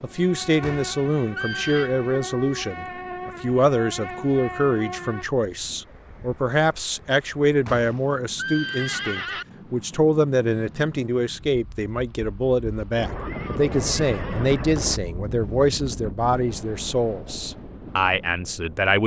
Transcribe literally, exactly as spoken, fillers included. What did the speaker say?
A few stayed in the saloon from sheer irresolution, a few others of cooler courage from choice, or perhaps actuated by a more astute instinct which told them that in attempting to escape they might get a bullet in the back. But they could sing, and they did sing, with their voices, their bodies, their souls. I answered that I would